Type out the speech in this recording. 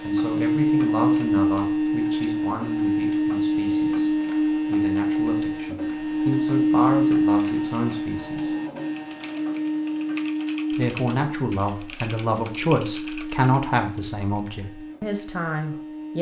And so everything loves another, which is one with its own species, with a natural affection, insofar as it loves its own species. Therefore natural love and the love of choice cannot have the same object. His time,